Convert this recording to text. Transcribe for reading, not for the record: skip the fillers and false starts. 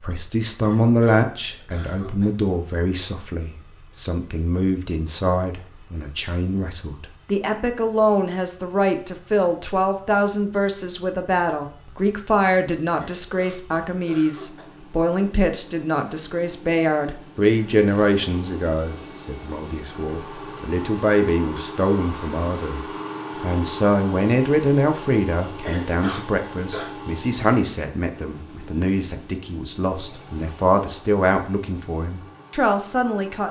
Press this thumb on the latch and open the door very softly. Something moved inside and a chain rattled. The epic alone has the right to fill 12,000 verses with a battle. Greek fire did not disgrace Archimedes. Boiling pitch did not disgrace Bayard. 3 generations ago, said the Mouldiest Wolf, a little baby was stolen from Arden. And so when Edred and Elfrida came down to breakfast, Mrs. Honeysett met them with the news that Dickie was lost and their father still out looking for him. Trell suddenly caught